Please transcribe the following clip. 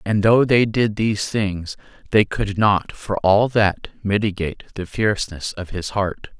And though they did these things, they could not, for all that, mitigate the fierceness of his heart.